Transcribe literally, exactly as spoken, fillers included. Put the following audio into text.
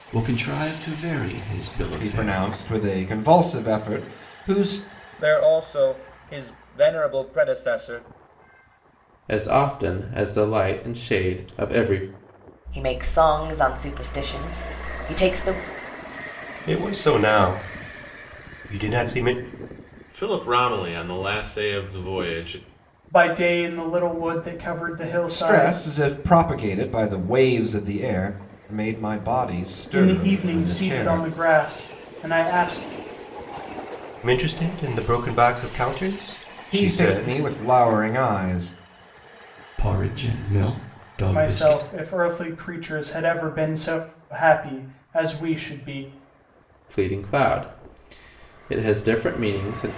will contrive to vary his bill of fare. He pronounced with a convulsive effort, whose there also his venerable predecessor, as often as the light and shade of every. He makes songs on superstitions. He takes the. It was so now. You did not see me. Philip Romilly on the last day of the voyage. By day in the little wood that covered the hillside. Stress, as if propagated by the waves of the air, made my body stir. In the evening, in the seated chair. on the grass, and I asked, I'm interested in the broken box of counters? He fixed said. me with lowering eyes. Porridge and milk, dog Myself, biscuit. If earthly creatures had ever been so happy as we should be. Fleeting cloud. It has different meanings and